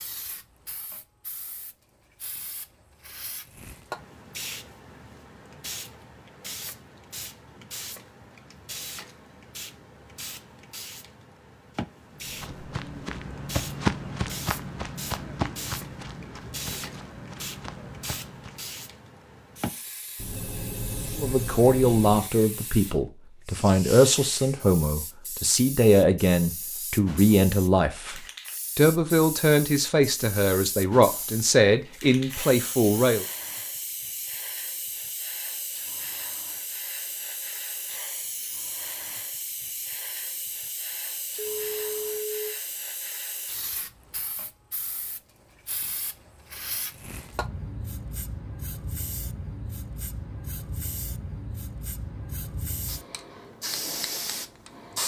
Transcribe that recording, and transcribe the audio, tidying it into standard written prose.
The cordial laughter of the people, to find Ursus and Homo, to see Dea again, to re-enter life. D'Urberville turned his face to her as they rocked and said, in playful raillery,